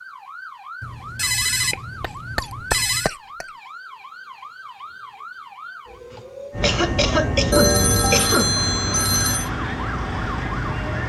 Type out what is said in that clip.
(no speech)